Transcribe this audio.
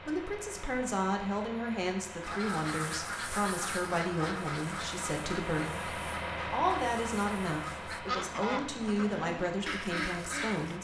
When the Princess Parizade held in her hands the 3 wonders promised her by the old woman, she said to the bird, "All that is not enough. It was owing to you that my brothers became black stones.